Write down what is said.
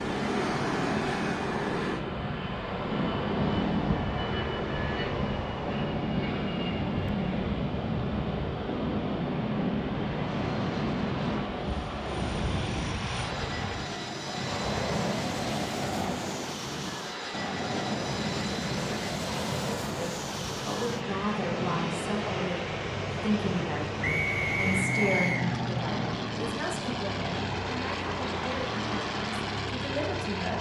Thinking about her and staring into the dark. She's housekeeper, and I happen to get it to deliver to her.